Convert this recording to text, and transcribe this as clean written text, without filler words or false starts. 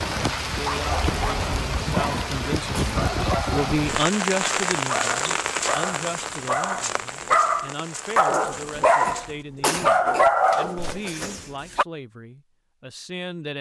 will be unjust to the Negroes, unjust to the white man, and unfair to the rest of the state in the Union, and will be, like slavery, a sin that